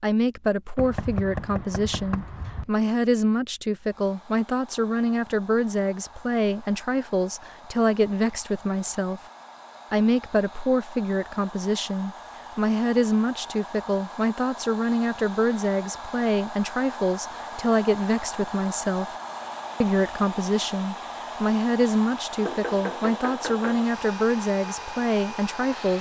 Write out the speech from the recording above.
I make but a poor figure at composition. My head is much too fickle, my thoughts are running after birds' eggs, play, and trifles, till I get vexed with myself. I make but a poor figure at composition. My head is much too fickle, my thoughts are running after birds' eggs, play, and trifles, till I get vexed with myself. Figure at composition. My head is much too fickle, my thoughts are running after birds' eggs, play, and trifles,